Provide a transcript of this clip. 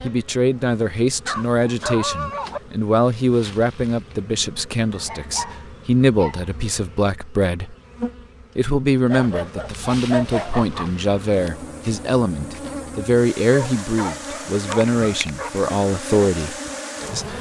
He betrayed neither haste nor agitation, and while he was wrapping up the bishop's candlesticks, he nibbled at a piece of black bread. It will be remembered that the fundamental point in Javert, his element, the very air he breathed, was veneration for all authority.